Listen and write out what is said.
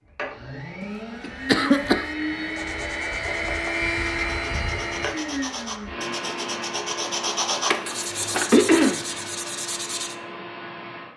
(no speech)